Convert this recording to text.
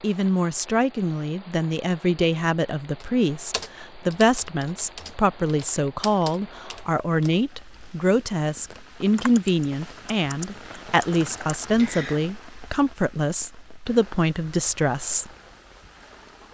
Even more strikingly than the everyday habit of the priest, the vestments, properly so called, are ornate, grotesque, inconvenient, and, at least ostensibly, comfortless to the point of distress.